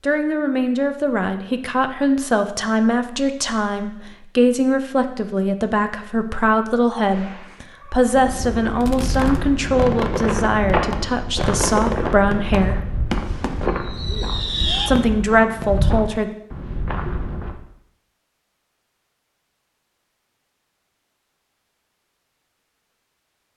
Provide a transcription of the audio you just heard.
During the remainder of the ride, he caught himself time after time gazing reflectively at the back of her proud little head, possessed of an almost uncontrollable desire to touch the soft brown hair. Something dreadful told her